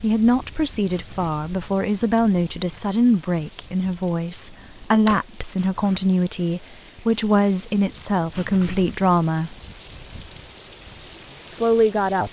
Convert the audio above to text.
He had not proceeded far before Isabel noted a sudden break in her voice, a lapse in her continuity, which was in itself a complete drama. Slowly got up